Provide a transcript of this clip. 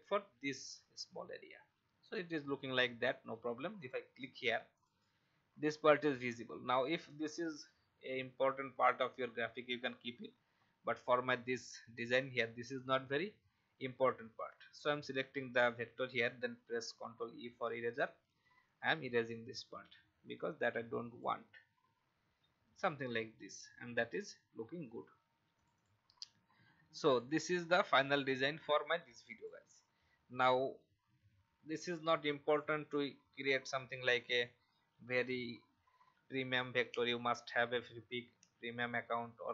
for this small area. So it is looking like that, no problem. If I click here, this part is visible. Now if this is an important part of your graphic, you can keep it, but for my this design here, this is not very important part. So I'm selecting the vector here, then press Ctrl E for eraser. I'm erasing this part because that I don't want, something like this, and that is looking good. So this is the final design for my this video, guys. Now this is not important to create something like a very premium vector. You must have a premium account or